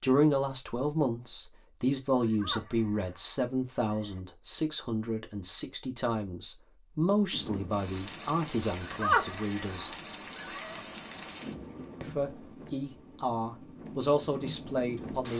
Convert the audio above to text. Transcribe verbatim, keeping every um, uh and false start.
During the last twelve months, these volumes have been read seven thousand six hundred sixty times, mostly by the artisan class of readers. E R was also displayed on the